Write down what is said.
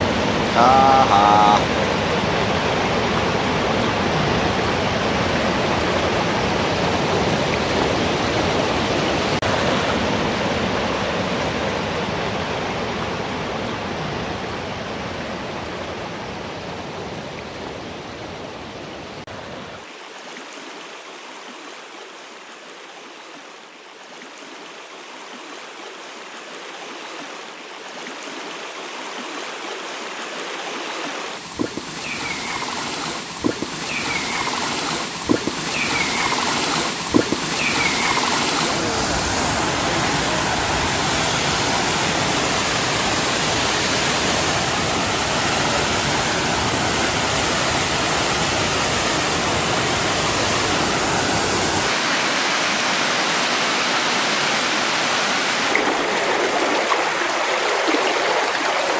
Haha.